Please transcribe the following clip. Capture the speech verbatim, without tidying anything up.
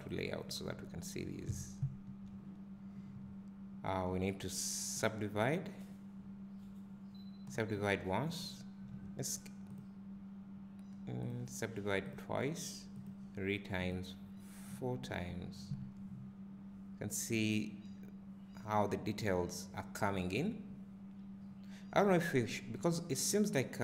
to layout so that we can see these. Uh, we need to subdivide. Subdivide once. Let's uh, subdivide twice. Three times. Four times. You can see how the details are coming in. I don't know if we sh because it seems like